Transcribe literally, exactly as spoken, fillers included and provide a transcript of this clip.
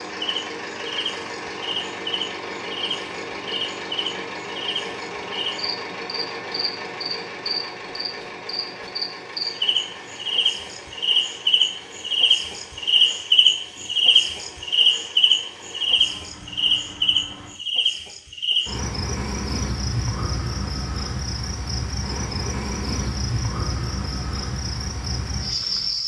(no speech)